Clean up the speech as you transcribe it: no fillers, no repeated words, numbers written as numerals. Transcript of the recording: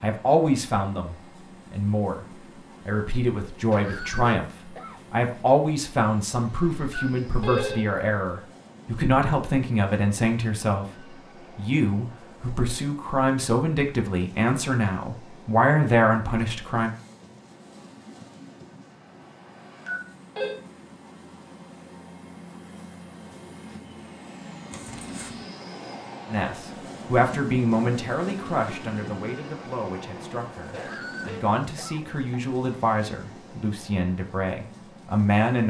I have always found them, and more. I repeat it with joy, with triumph. I have always found some proof of human perversity or error. You could not help thinking of it and saying to yourself, you, who pursue crime so vindictively, answer now, why are there unpunished crime? Ness, who after being momentarily crushed under the weight of the blow which had struck her, had gone to seek her usual advisor, Lucien Debray, a man in